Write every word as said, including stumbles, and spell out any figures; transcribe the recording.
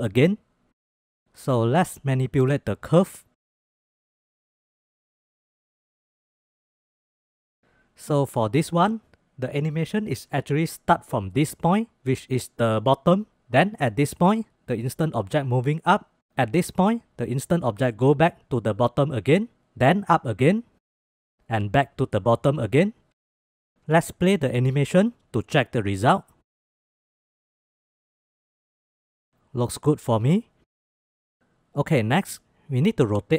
again. So let's manipulate the curve. So for this one, the animation is actually start from this point, which is the bottom. Then at this point, the instant object moving up. At this point, the instant object go back to the bottom again, then up again, and back to the bottom again. Let's play the animation to check the result. Looks good for me. Okay, next, we need to rotate